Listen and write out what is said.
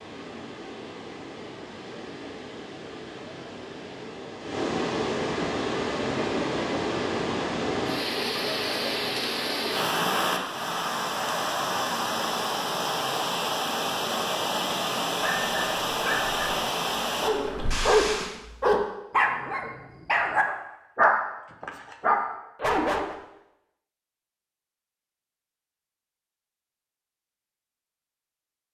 (no speech)